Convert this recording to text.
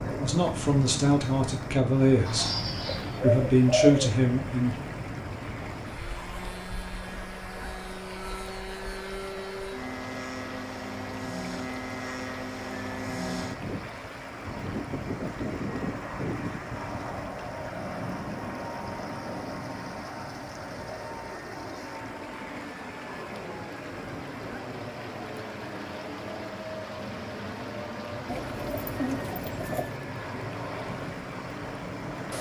It was not from the stout-hearted Cavaliers who had been true to him in